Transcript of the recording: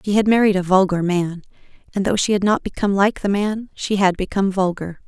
He had married a vulgar man, and though she had not become like the man, she had become vulgar.